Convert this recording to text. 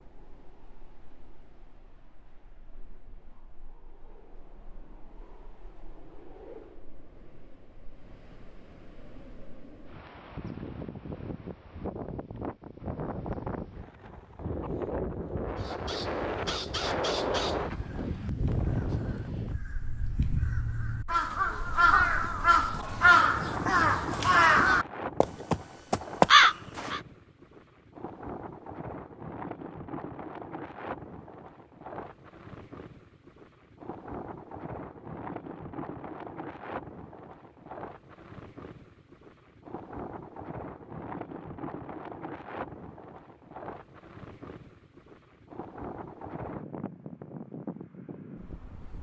(no speech)